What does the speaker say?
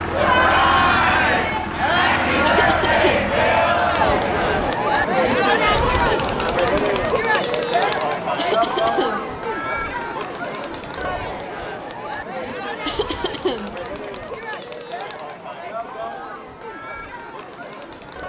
(no speech)